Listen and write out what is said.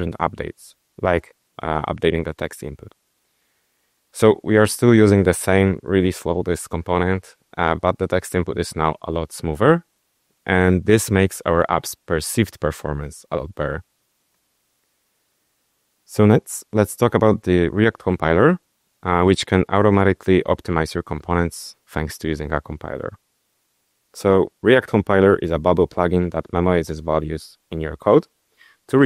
updates, like updating the text input. So we are still using the same really slow disk component, but the text input is now a lot smoother, and this makes our app's perceived performance a lot better. So let's talk about the React compiler, which can automatically optimize your components thanks to using a compiler. So React compiler is a Babel plugin that memorizes values in your code